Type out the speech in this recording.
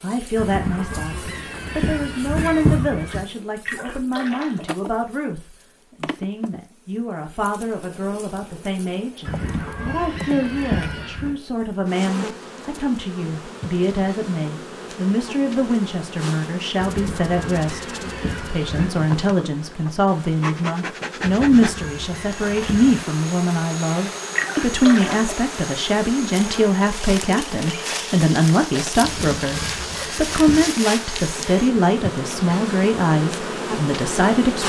I feel that myself, but there is no one in the village I should like to open my mind to about Ruth. And seeing that you are a father of a girl about the same age, and that I feel you are a true sort of a man, I come to you, be it as it may. The mystery of the Winchester murder shall be set at rest. If patience or intelligence can solve the enigma, no mystery shall separate me from the woman I love. Between the aspect of a shabby, genteel half-pay captain and an unlucky stockbroker. But Clement liked the steady light of his small gray eyes and the decided expression